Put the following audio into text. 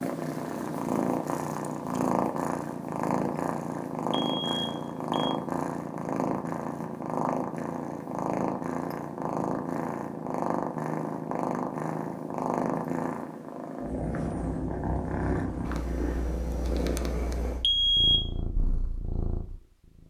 (no speech)